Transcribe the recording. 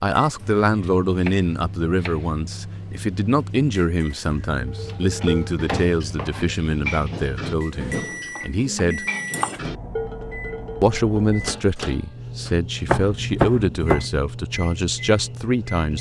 I asked the landlord of an inn up the river once if it did not injure him sometimes, listening to the tales that the fishermen about there told him. And he said, washerwoman at Strethley said she felt she owed it to herself to charge us just 3 times